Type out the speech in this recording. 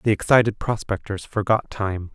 The excited prospectors forgot time.